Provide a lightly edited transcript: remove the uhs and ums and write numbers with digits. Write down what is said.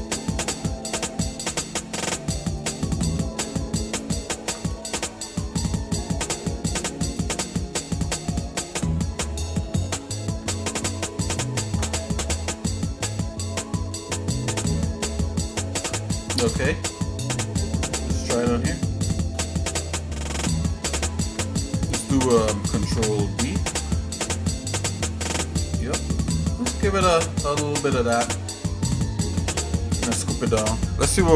Okay, let's try it on here. Let's do Control D. Yep. Let's give it a little bit of that. Let's scoop it down. Let's see what